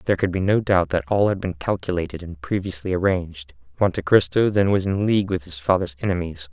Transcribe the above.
There could be no doubt that all had been calculated and previously arranged. Monte Cristo then was in league with his father's enemies,